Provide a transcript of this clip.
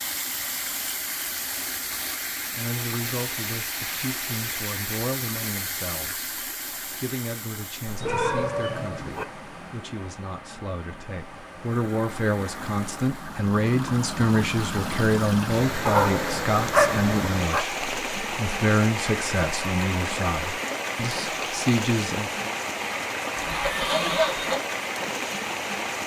As a result of this, the two kings were embroiled among themselves, giving Edward a chance to seize their country, which he was not slow to take. Border warfare was constant, and raids and skirmishes were carried on both by the Scots and the English, with varying success on either side. These sieges